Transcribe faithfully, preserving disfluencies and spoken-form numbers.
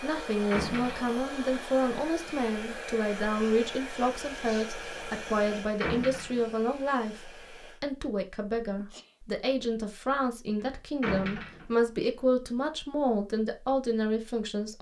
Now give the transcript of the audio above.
Nothing is more common than for an honest man to lie down rich in flocks and herds, acquired by the industry of a long life, and to wake a beggar. The agent of France in that kingdom must be equal to much more than the ordinary functions